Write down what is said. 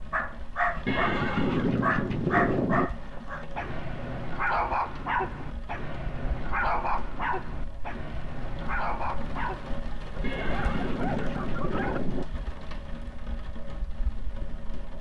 (no speech)